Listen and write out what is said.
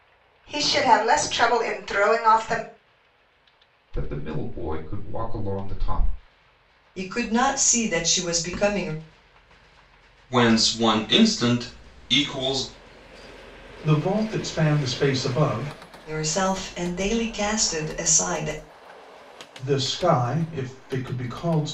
He should have less trouble in throwing off the... But the mill boy could walk along the top. He could not see that she was becoming... Whence 1 instant equals... The vault that spanned the space above... Yourself and daily casted aside... The sky, if it could be called